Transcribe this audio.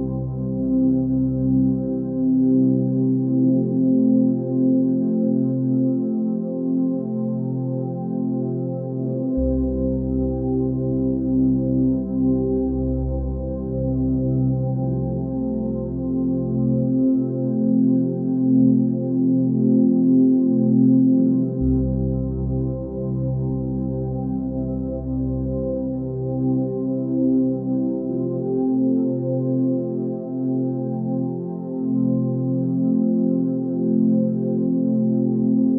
(no speech)